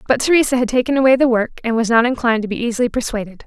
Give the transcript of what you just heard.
But Teresa had taken away the work and was not inclined to be easily persuaded.